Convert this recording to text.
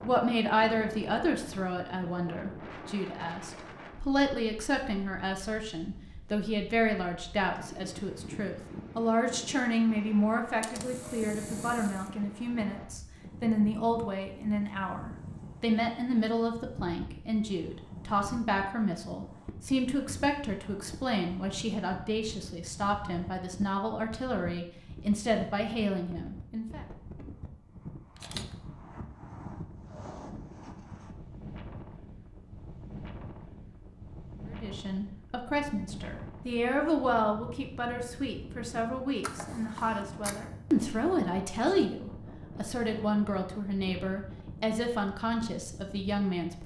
What made either of the others throw it, I wonder? Jude asked, politely accepting her assertion, though he had very large doubts as to its truth. A large churning may be more effectively cleared of the buttermilk in a few minutes than in the old way in an hour. They met in the middle of the plank, and Jude, tossing back her missile, seemed to expect her to explain why she had audaciously stopped him by this novel artillery instead of by hailing him. In fact, edition of Christminster. The air of a well will keep butter sweet for several weeks in the hottest weather. Throw it, I tell you, asserted one girl to her neighbor, as if unconscious of the young man's